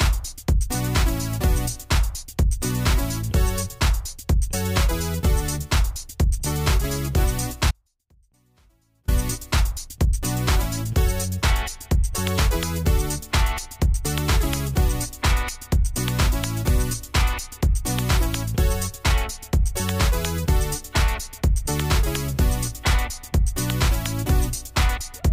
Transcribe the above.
(no speech)